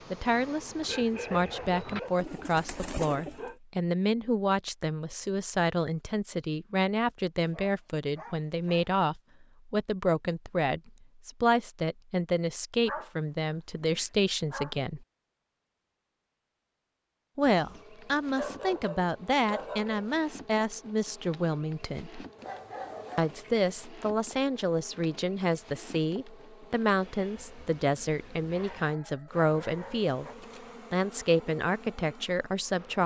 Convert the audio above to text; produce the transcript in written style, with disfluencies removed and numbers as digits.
The tireless machines marched back and forth across the floor, and the men who watched them with suicidal intensity ran after them barefooted when they made off with a broken thread, spliced it, and then escaped from them to their stations again. "Well, I must think about that, and I must ask Mr. Wilmington." Besides this, the Los Angeles region has the sea, the mountains, the desert, and many kinds of grove and field. Landscape and architecture are subtropical.